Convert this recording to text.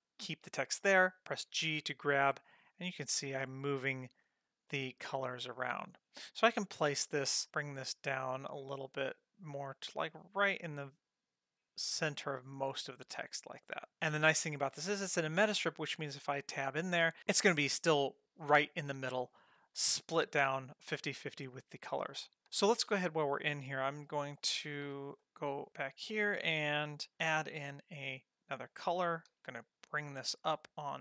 keep the text there, press G to grab, and you can see I'm moving the colors around. So I can place this, bring this down a little bit more to like right in the center of most of the text like that. And the nice thing about this is it's in a meta strip, which means if I tab in there, it's going to be still right in the middle, split down 50-50 with the colors. So let's go ahead while we're in here. I'm going to go back here and add in another color. I'm going to bring this up on